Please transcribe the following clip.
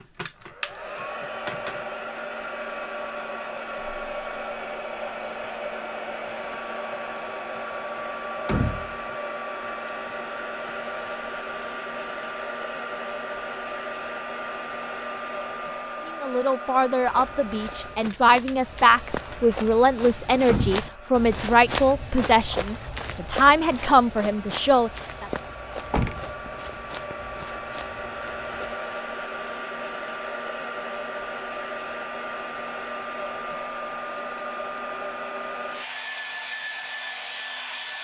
A little farther up the beach and driving us back with relentless energy from its rightful possessions. The time had come for him to show that